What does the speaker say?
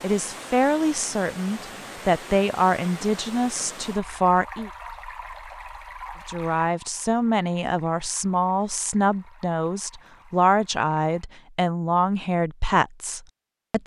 it is fairly certain that they are indigenous to the Far East. We derived so many of our small, snub-nosed, large-eyed, and long-haired pets. At